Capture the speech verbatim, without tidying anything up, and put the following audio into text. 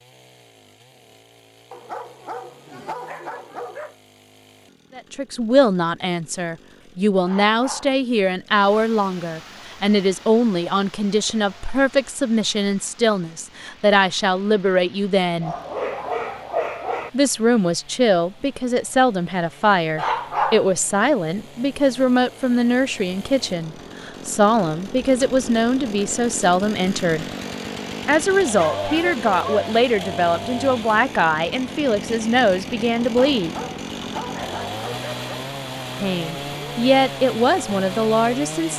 Trix will not answer. You will now stay here an hour longer, and it is only on condition of perfect submission and stillness that I shall liberate you then. This room was chill because it seldom had a fire. It was silent because remote from the nursery and kitchen. Solemn because it was known to be so seldom entered. As a result, Peter got what later developed into a black eye, and Felix's nose began to bleed. Pain. Yet it was one of the largest and